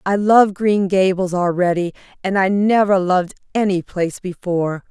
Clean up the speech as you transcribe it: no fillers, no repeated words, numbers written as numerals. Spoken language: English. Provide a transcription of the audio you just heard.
I love Green Gables already, and I never loved any place before.